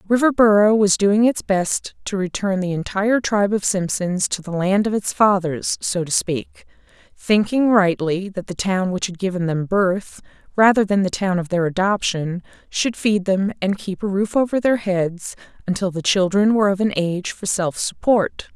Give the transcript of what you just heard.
Riverboro was doing its best to return the entire tribe of Simpsons to the land of its fathers, so to speak, thinking rightly that the town which had given them birth, rather than the town of their adoption, should feed them and keep a roof over their heads until the children were of an age for self-support.